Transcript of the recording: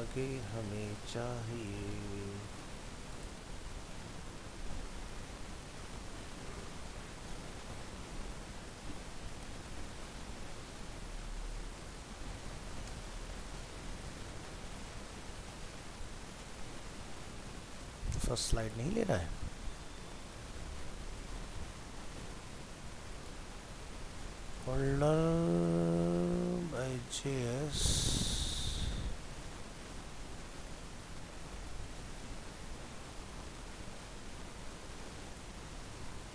आगे हमें चाहिए फर्स्ट स्लाइड नहीं ले रहा है। Folder bye JS